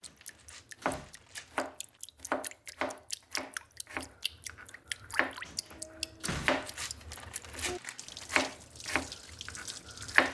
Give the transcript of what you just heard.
(no speech)